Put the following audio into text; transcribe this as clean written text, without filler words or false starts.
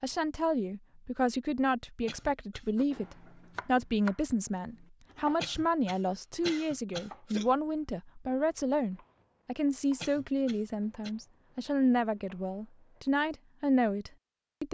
I shan't tell you, because you could not be expected to believe it, not being a business man, how much money I lost 2 years ago in one winter by rats alone. I can see so clearly sometimes I shall never get well. Tonight I know it.